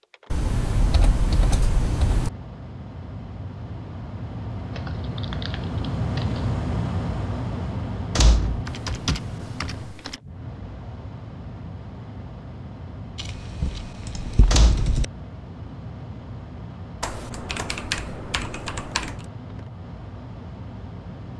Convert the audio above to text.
(no speech)